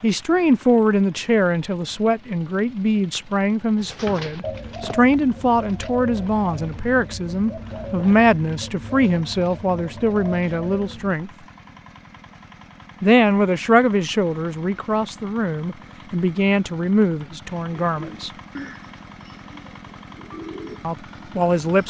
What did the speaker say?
He strained forward in the chair until the sweat in great beads sprang from his forehead, strained and fought and tore at his bonds in a paroxysm of madness to free himself while there still remained a little strength. Then, with a shrug of his shoulders, recrossed the room and began to remove his torn garments, while his lips